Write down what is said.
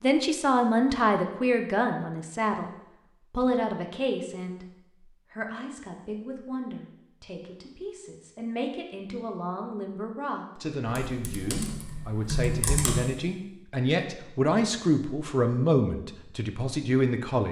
Then she saw him untie the queer gun on his saddle, pull it out of a case, and her eyes got big with wonder, take it to pieces and make it into a long, limber rod. Better than I do you, I would say to him with energy. And yet, would I scruple for a moment to deposit you in the college